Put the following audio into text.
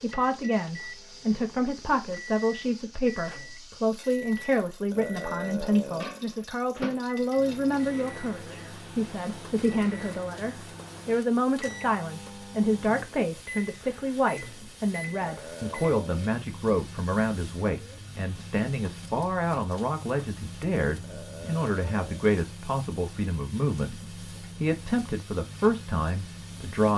He paused again, and took from his pocket several sheets of paper, closely and carelessly written upon in pencil. "Mrs. Carleton and I will always remember your courage," he said, as he handed her the letter. There was a moment of silence, and his dark face turned a sickly white, and then red. He coiled the magic rope from around his waist, and standing as far out on the rock ledge as he dared, in order to have the greatest possible freedom of movement, he attempted for the first time to draw